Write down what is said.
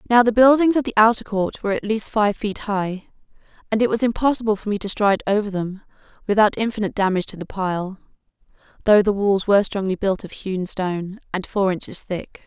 Now the buildings of the outer court were at least 5 feet high, and it was impossible for me to stride over them without infinite damage to the pile, though the walls were strongly built of hewn stone and 4 inches thick.